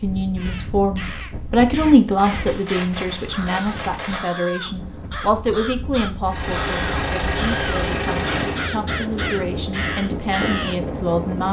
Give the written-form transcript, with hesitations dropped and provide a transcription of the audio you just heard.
Union was formed, but I could only glance at the dangers which menaced that confederation, whilst it was equally impossible for it to predict the chances of duration independently of its laws and manners.